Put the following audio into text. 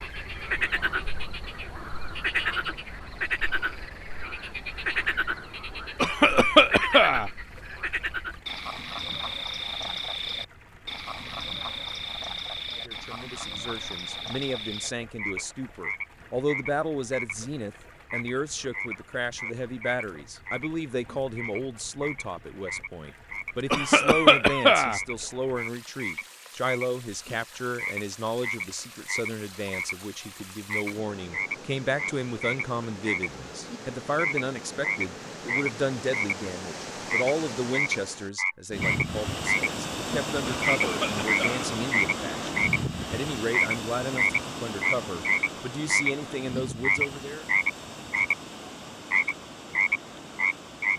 Tremendous exertions, many of them sank into a stupor. Although the battle was at its zenith, and the earth shook with the crash of the heavy batteries, I believe they called him Old Slow Top at West Point. But if he's slow in advance, he's still slower in retreat. Shiloh, his capture, and his knowledge of the secret southern advance of which he could give no warning, came back to him with uncommon vividness. Had the fire been unexpected, it would have done deadly damage. But all of the Winchesters, as they like to call themselves, kept under cover and were dancing Indian fashion. At any rate, I'm glad enough to keep under cover. But do you see anything in those woods over there?